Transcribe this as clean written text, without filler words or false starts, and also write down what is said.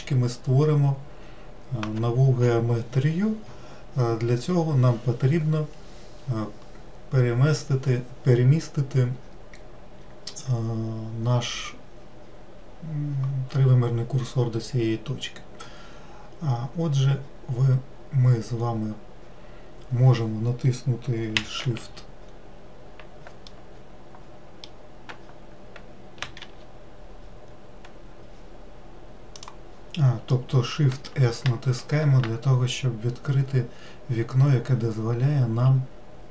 Ми створимо нову геометрію. Для цього нам потрібно перемістити наш тривимірний курсор до цієї точки. Отже, ми з вами можемо натиснути Shift тобто Shift-S натискаємо для того, щоб відкрити вікно, яке дозволяє нам